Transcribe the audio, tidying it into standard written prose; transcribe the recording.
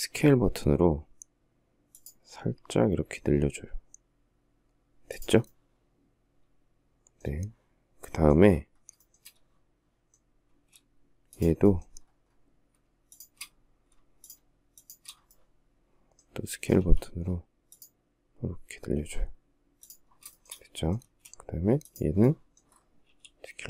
스케일 버튼으로 살짝 이렇게 늘려줘요. 됐죠? 네. 그 다음에 얘도 또 스케일 버튼으로 이렇게 늘려줘요. 됐죠? 그 다음에 얘는 스케일